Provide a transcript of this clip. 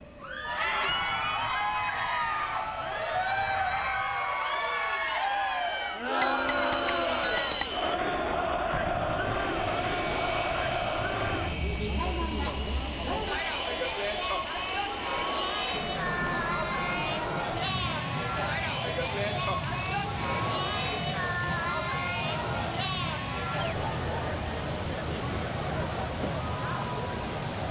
(no speech)